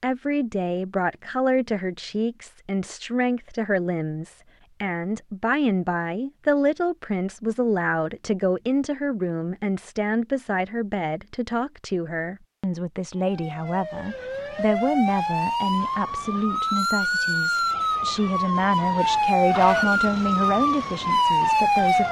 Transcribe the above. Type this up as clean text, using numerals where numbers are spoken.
Every day brought color to her cheeks and strength to her limbs, and by and by the little prince was allowed to go into her room and stand beside her bed to talk to her. With this lady, however, there were never any absolute necessities. She had a manner which carried off not only her own deficiencies, but those of